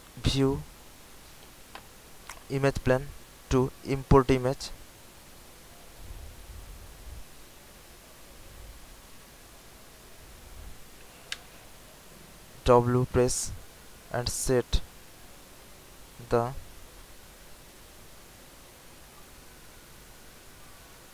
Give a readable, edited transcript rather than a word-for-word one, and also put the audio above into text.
view image plane to import image. W press and set the